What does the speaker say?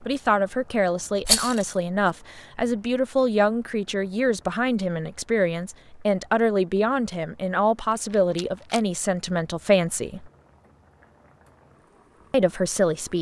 but he thought of her carelessly and honestly enough, as a beautiful young creature years behind him in experience, and utterly beyond him in all possibility of any sentimental fancy. Of her silly speech.